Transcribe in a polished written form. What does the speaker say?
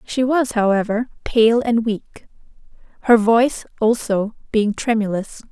She was, however, pale and weak, her voice also being tremulous.